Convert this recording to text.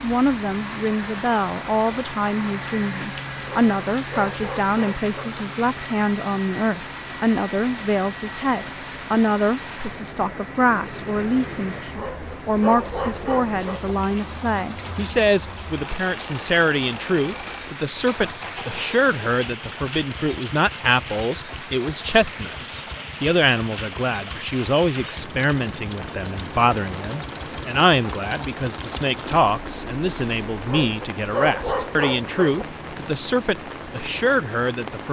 One of them rings a bell all the time he is drinking. Another crouches down and places his left hand on the earth. Another veils his head. Another puts a stalk of grass or a leaf in his head, or marks his forehead with a line of clay. He says, with apparent sincerity and truth, that the serpent assured her that the forbidden fruit was not apples, it was chestnuts. The other animals are glad, for she was always experimenting with them and bothering them. And I am glad because the snake talks, and this enables me to get a rest. In truth, that the serpent assured her that the